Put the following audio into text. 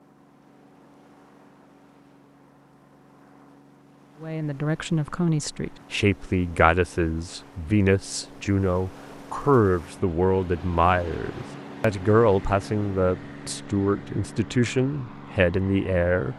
Way in the direction of Coney Street. Shapely goddesses, Venus, Juno, curves the world admires. That girl passing the Stewart Institution, head in the air,